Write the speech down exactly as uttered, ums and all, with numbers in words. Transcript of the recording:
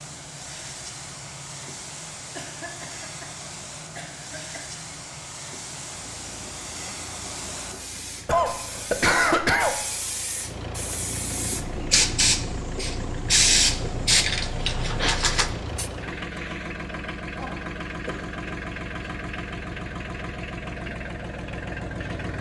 (no speech)